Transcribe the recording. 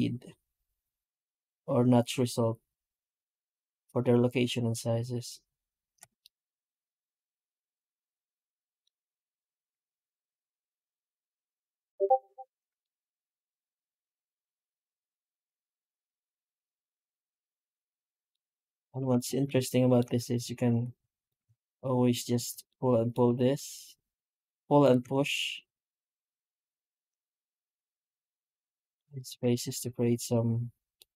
or notch result for their location and sizes. And what's interesting about this is you can always just pull and pull this, pull and push in spaces to create some